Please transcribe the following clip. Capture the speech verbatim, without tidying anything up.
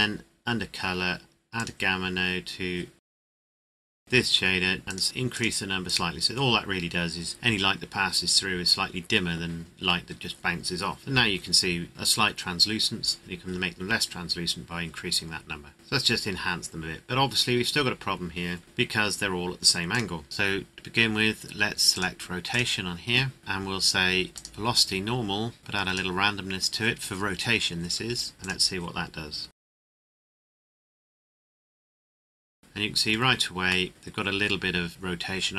Then under color, add a gamma node to this shader and increase the number slightly. So all that really does is any light that passes through is slightly dimmer than light that just bounces off. And now you can see a slight translucence. You can make them less translucent by increasing that number. So let's just enhance them a bit. But obviously we've still got a problem here because they're all at the same angle. So to begin with, let's select rotation on here and we'll say velocity normal, but add a little randomness to it for rotation this is, and let's see what that does. And you can see right away they've got a little bit of rotation